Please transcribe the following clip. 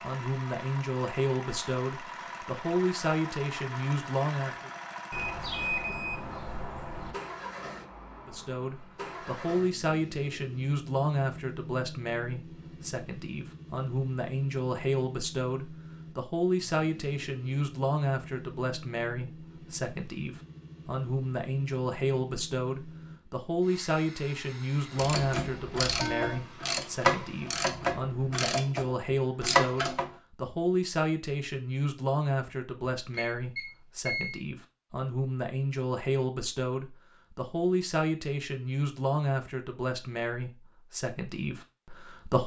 on whom the angel hail bestowed, the holy salutation used long after to blessed Mary, second Eve, on whom the angel hail bestowed, the holy salutation used long after to blessed Mary, second Eve, on whom the angel hail bestowed, the holy salutation used long after to blessed Mary, second Eve, on whom the angel hail bestowed, the holy salutation used long after to blessed Mary, second Eve, on whom the angel hail bestowed, the holy salutation used long after to blessed Mary, second Eve.